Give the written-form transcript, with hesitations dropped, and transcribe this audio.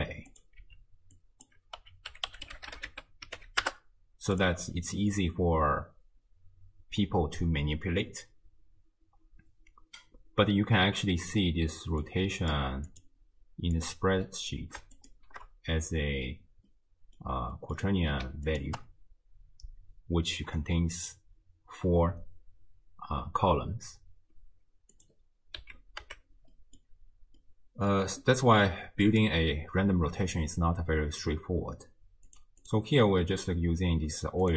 So that it's easy for people to manipulate. But you can actually see this rotation in the spreadsheet as a quaternion value, which contains 4 columns. That's why building a random rotation is not very straightforward. So here we're just using this Euler